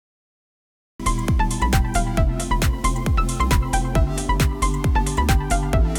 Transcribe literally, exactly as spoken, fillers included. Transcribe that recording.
(no speech)